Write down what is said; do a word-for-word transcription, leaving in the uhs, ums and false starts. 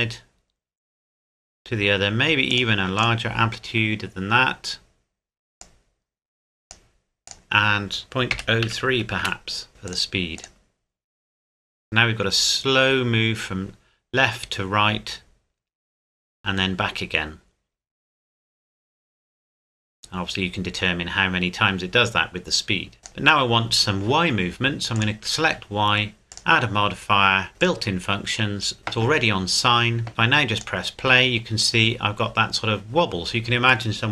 to the other, maybe even a larger amplitude than that, and zero point zero three perhaps for the speed. Now we've got a slow move from left to right and then back again. And obviously you can determine how many times it does that with the speed. But now I want some Y movement, so I'm going to select Y, add a modifier, built-in functions, it's already on sine. If I now just press play, you can see I've got that sort of wobble. So you can imagine someone